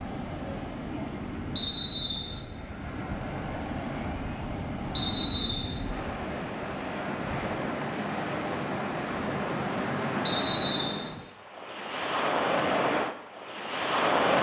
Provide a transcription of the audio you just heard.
(no speech)